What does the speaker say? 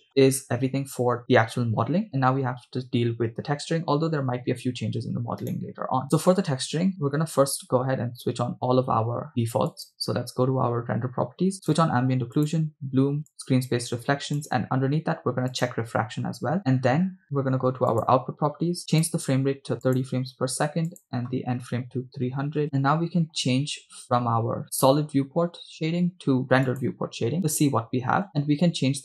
is everything for the actual modeling. And now we have to deal with the texturing, although there might be a few changes in the modeling later on. So for the texturing, we're going to first go ahead and switch on all of our defaults. So let's go to our render properties, switch on ambient occlusion, bloom, screen space reflections, and underneath that, we're going to check refraction as well. And then we're going to go to our output properties, change the frame rate to 30 frames per second and the end frame to 300. And now we can change from our solid viewport shading to rendered viewport shading to see what we have. And we can change